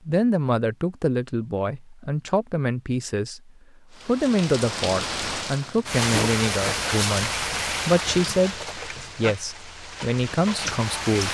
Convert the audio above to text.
Then the mother took the little boy and chopped him in pieces, put him into the pot and cooked him in vinegar, woman. But she said, "Yes, when he comes from school,